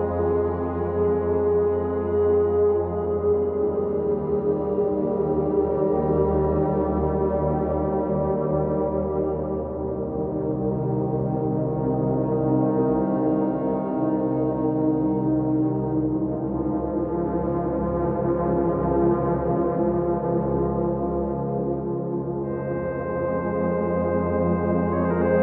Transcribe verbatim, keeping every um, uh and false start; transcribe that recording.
(no speech)